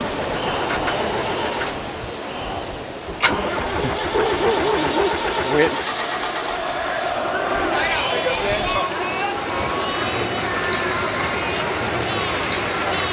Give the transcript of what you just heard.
Wait.